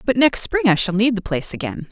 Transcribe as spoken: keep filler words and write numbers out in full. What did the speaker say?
But next spring I shall need the place again.